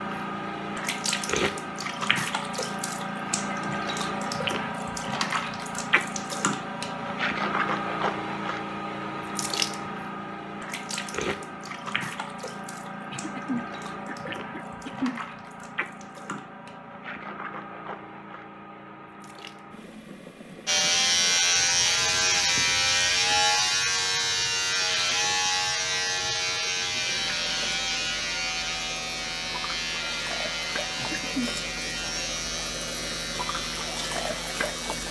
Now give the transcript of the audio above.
(no speech)